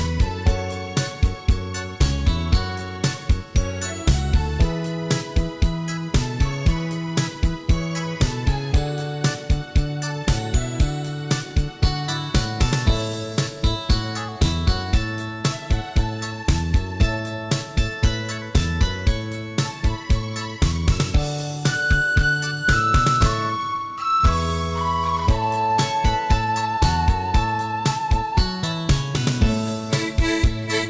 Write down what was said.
(no speech)